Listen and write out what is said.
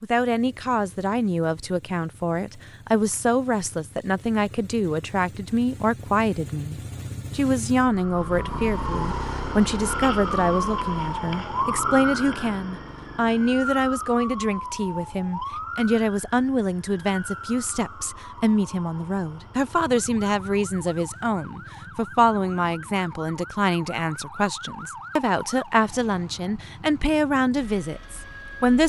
Without any cause that I knew of to account for it, I was so restless that nothing I could do attracted me or quieted me. She was yawning over it fearfully when she discovered that I was looking at her. Explain it who can. I knew that I was going to drink tea with him, and yet I was unwilling to advance a few steps and meet him on the road. Her father seemed to have reasons of his own for following my example and declining to answer questions. I drive out after luncheon and pay a round of visits. When this